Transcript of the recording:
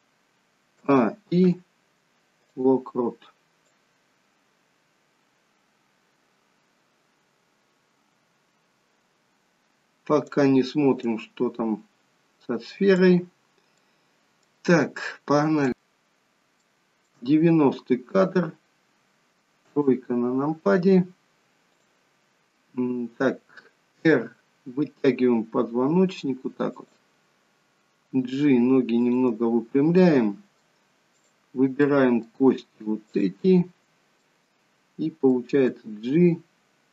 и локрот. Пока не смотрим, что там со сферой. Так, погнали. 90-й кадр. Тройка на нампаде. Так, R вытягиваем позвоночник вот так вот. G ноги немного выпрямляем. Выбираем кости вот эти. И получается G